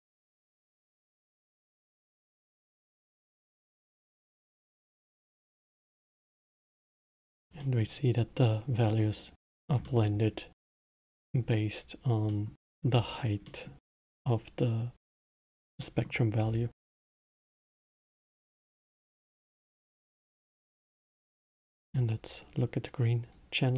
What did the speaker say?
And we see that the values are blended based on the height of the spectrum value. And let's look at the green channel.